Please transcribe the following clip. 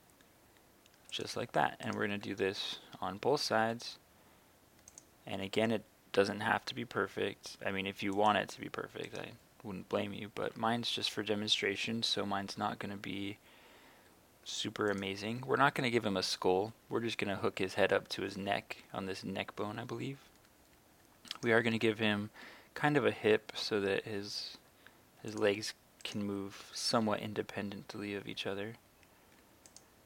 just like that. And we're going to do this on both sides. And again, it doesn't have to be perfect. I mean, if you want it to be perfect, I wouldn't blame you, but mine's just for demonstration, so mine's not going to be super amazing. We're not going to give him a skull. We're just going to hook his head up to his neck on this neck bone, I believe. We are going to give him kind of a hip so that his legs can move somewhat independently of each other.